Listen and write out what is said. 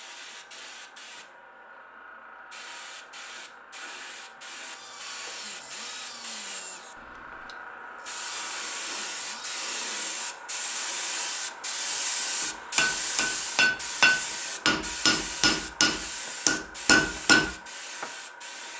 (no speech)